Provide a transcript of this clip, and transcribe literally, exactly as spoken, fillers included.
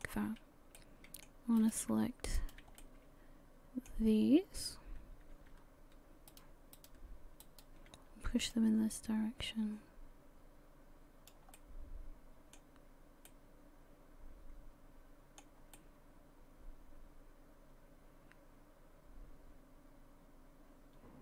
that. I want to select these, push them in this direction.